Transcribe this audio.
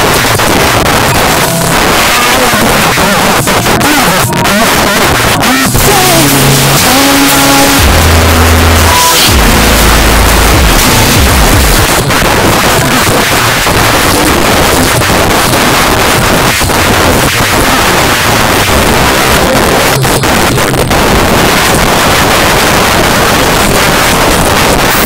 (no speech)